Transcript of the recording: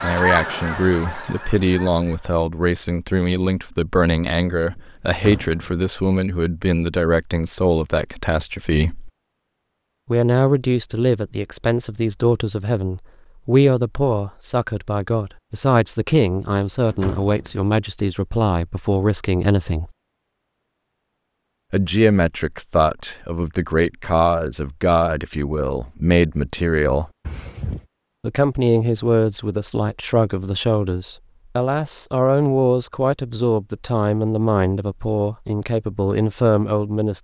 My reaction grew, the pity long withheld racing through me linked with a burning anger, a hatred for this woman who had been the directing soul of that catastrophe. We are now reduced to live at the expense of these daughters of heaven. We are the poor, succoured by God. Besides, the king, I am certain, awaits your majesty's reply before risking anything. A geometric thought of the great cause of God, if you will, made material. Accompanying his words with a slight shrug of the shoulders. Alas, our own wars quite absorb the time and the mind of a poor, incapable, infirm old minister.